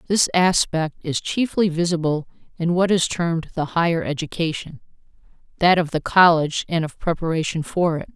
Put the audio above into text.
This aspect is chiefly visible in what is termed the higher education, that of the college and of preparation for it.